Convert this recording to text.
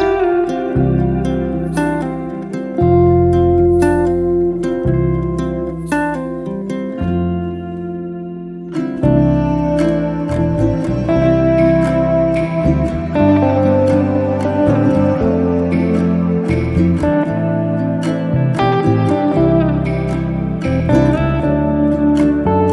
(no speech)